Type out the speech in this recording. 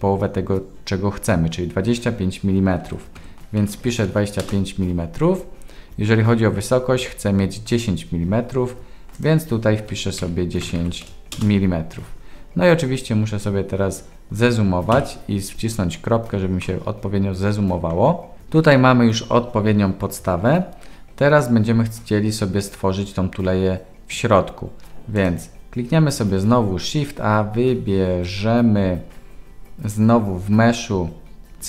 połowę tego, czego chcemy, czyli 25 mm. Więc wpiszę 25 mm. Jeżeli chodzi o wysokość, chcę mieć 10 mm, więc tutaj wpiszę sobie 10 mm. No i oczywiście muszę sobie teraz zezumować i wcisnąć kropkę, żeby mi się odpowiednio zezumowało. Tutaj mamy już odpowiednią podstawę. Teraz będziemy chcieli sobie stworzyć tą tuleję w środku. Więc klikniemy sobie znowu Shift A, wybierzemy znowu w meshu